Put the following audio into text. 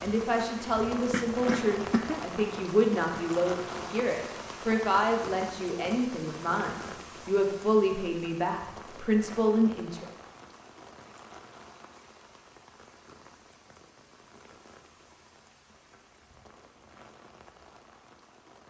And if I should tell you the simple truth, I think you would not be loath to hear it. For if I have lent you anything of mine, you have fully paid me back, principal and interest.